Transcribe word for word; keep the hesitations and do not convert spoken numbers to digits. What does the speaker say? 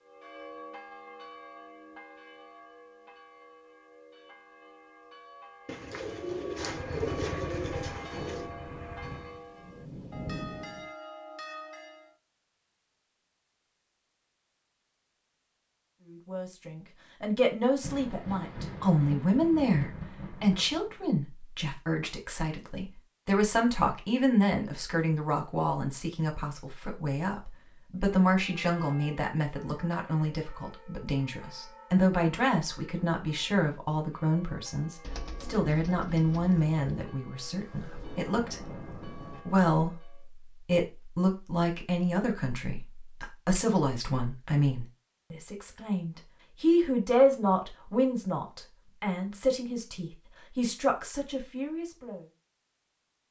Worse drink, and get no sleep at night. Only women there, and children, Jeff urged excitedly. There was some talk, even then, of skirting the rock wall and seeking a possible footway up, but the marshy jungle made that method look not only difficult, but dangerous. And though by dress we could not be sure of all the grown persons, still there had not been one man that we were certain of. It looked, well, it looked like any other country. A civilized one, I mean. This exclaimed, "He who dares not, wins not," and, setting his teeth, he struck such a furious blow